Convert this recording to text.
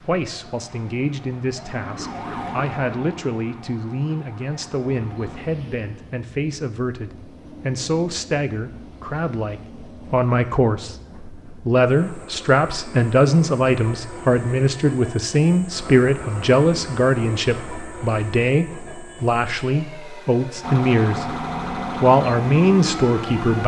Twice whilst engaged in this task, I had literally to lean against the wind with head bent and face averted, and so stagger, crab-like, on my course. Leather, straps, and dozens of items are administered with the same spirit of jealous guardianship by Day, Lashley, Oates, and Mears, while our main storekeeper